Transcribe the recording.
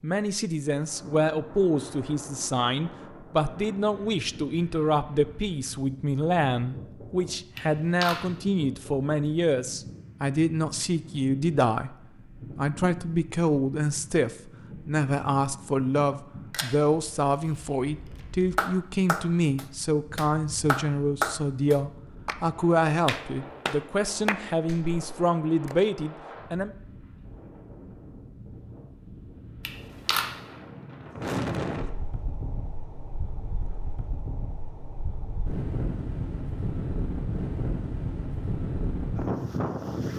Many citizens were opposed to his design, but did not wish to interrupt the peace with Milan, which had now continued for many years. I did not seek you, did I? I tried to be cold and stiff, never asked for love, though starving for it, till you came to me, so kind, so generous, so dear. How could I help you? The question having been strongly debated, and